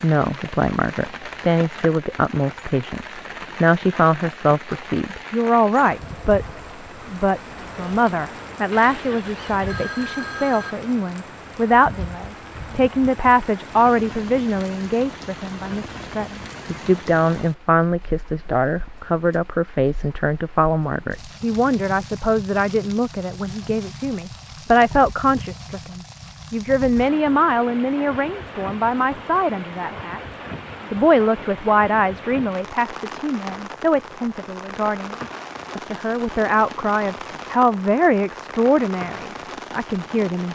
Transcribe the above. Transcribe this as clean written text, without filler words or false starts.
"No," replied Margaret, standing still with the utmost patience. Now she found herself deceived. "You're all right, but your mother." At last it was decided that he should sail for England without delay, taking the passage already provisionally engaged for him by Mr. Stretton. He stooped down and fondly kissed his daughter, covered up her face, and turned to follow Margaret. "He wondered, I suppose, that I didn't look at it when he gave it to me, but I felt conscience-stricken. You've driven many a mile in many a rainstorm by my side under that hat." The boy looked with wide eyes dreamily past the two men, so attentively regarding them. As to her, with her outcry of "How very extraordinary!" I can hear them in